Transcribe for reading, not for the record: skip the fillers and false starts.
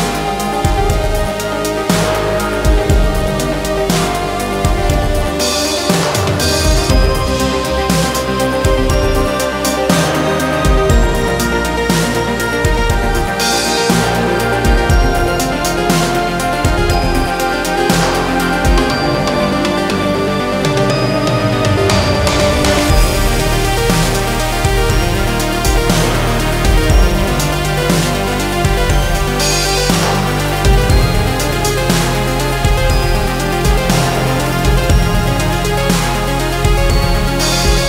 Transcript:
(no speech)